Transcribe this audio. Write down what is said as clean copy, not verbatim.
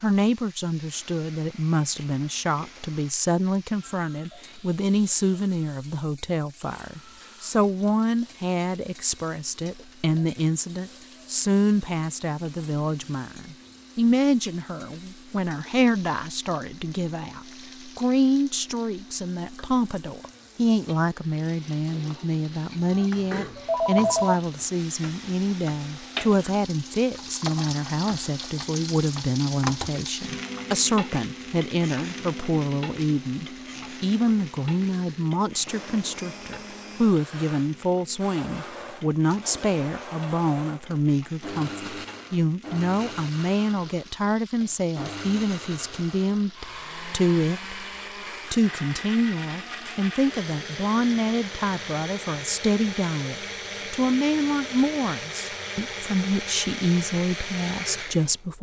Her neighbors understood that it must have been a shock to be suddenly confronted with any souvenir of the hotel fire, so one had expressed it, and the incident soon passed out of the village mind. Imagine her when her hair dye started to give out, green streaks in that pompadour. He ain't like a married man with me about money yet, and it's liable to seize him any day. To have had him fixed, no matter how effectively, would have been a limitation. A serpent had entered her poor little Eden. Even the green-eyed monster constrictor, who, if given full swing, would not spare a bone of her meager comfort. You know, a man'll get tired of himself, even if he's condemned to it, too continual, and think of that blonde-netted typewriter for a steady diet. To a man like Morris, from which she easily passed just before